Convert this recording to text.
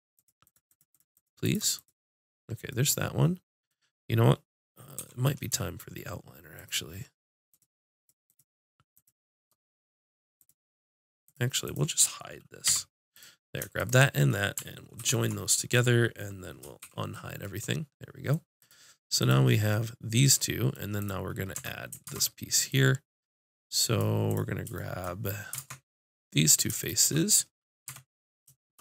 Please. Okay, there's that one. You know what? It might be time for the outliner, actually. Actually, we'll just hide this. There, grab that, and we'll join those together, and then we'll unhide everything. There we go. So now we have these two, and then now we're going to add this piece here. So we're going to grab these two faces,